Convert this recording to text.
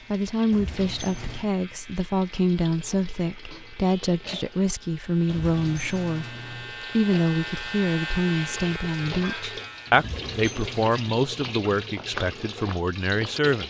By the time we'd fished up the kegs, the fog came down so thick, Dad judged it risky for me to row on the shore, even though we could hear the ponies stamping on the beach. They perform most of the work expected from ordinary servants.